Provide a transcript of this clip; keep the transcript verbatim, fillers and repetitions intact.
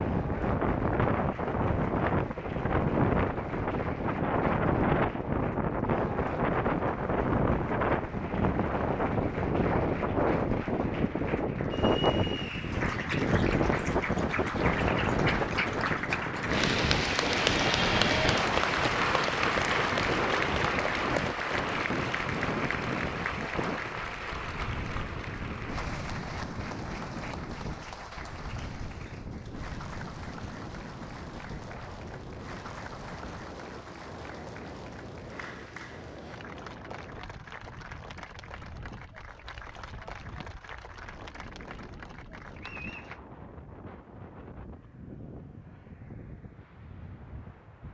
(no speech)